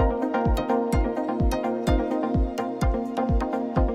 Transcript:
(no speech)